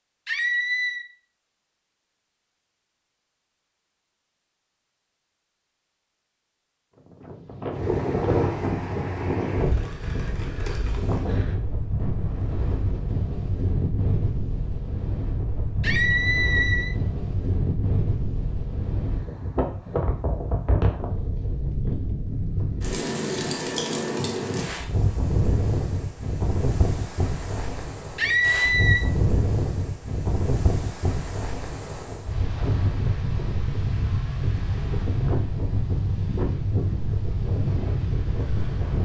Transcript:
(no speech)